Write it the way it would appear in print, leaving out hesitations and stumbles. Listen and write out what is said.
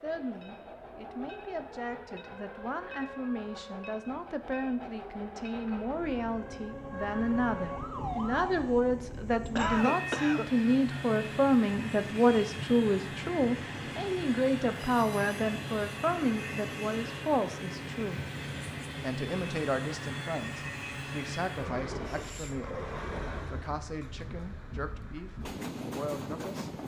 Thirdly, it may be objected that one affirmation does not apparently contain more reality than another. In other words, that we do not see the need for affirming that what is true any greater power than for affirming that what is false is true. And to imitate our distant friends, we sacrificed an extra meal: fricasseed chicken, jerked beef, boiled knuckles,